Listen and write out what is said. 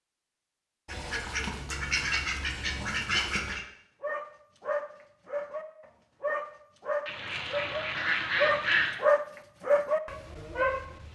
(no speech)